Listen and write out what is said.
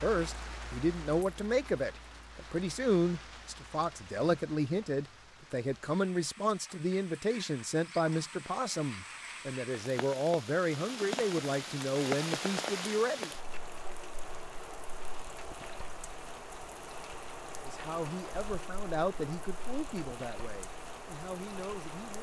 first, he didn't know what to make of it, but pretty soon, Mr. Fox delicately hinted that they had come in response to the invitation sent by Mr. Possum, and that as they were all very hungry, they would like to know when the feast would be ready. How he ever found out that he could fool people that way, and how he knows that he